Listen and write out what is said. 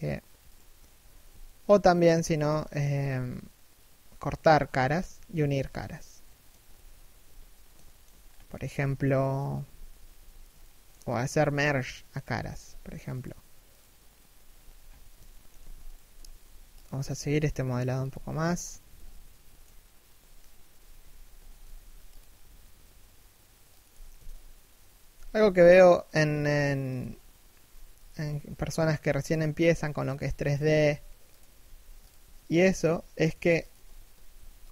O también, si no, cortar caras y unir caras. Por ejemplo, o hacer merge a caras, por ejemplo. Vamos a seguir este modelado un poco más. Algo que veo en personas que recién empiezan con lo que es 3D y eso es que